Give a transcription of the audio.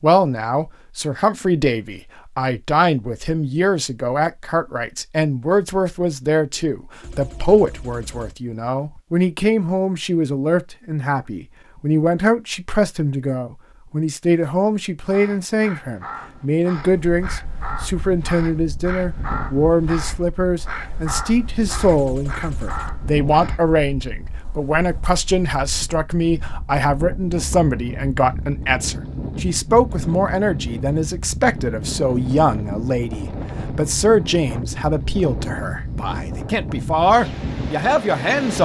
Well now, Sir Humphrey Davy. I dined with him years ago at Cartwright's, and Wordsworth was there too. The poet Wordsworth, you know. When he came home she was alert and happy. When he went out she pressed him to go. When he stayed at home she played and sang for him, made him good drinks, superintended his dinner, warmed his slippers, and steeped his soul in comfort. They want arranging, but when a question has struck me, I have written to somebody and got an answer. She spoke with more energy than is expected of so young a lady, but Sir James had appealed to her. Why, they can't be far. You have your hands